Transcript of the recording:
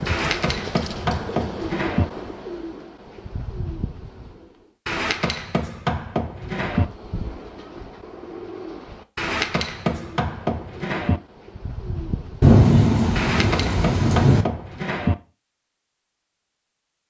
(no speech)